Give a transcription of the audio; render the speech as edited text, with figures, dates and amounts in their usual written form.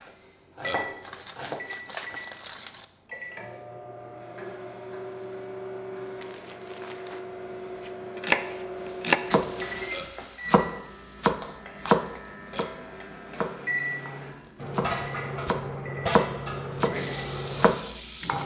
(no speech)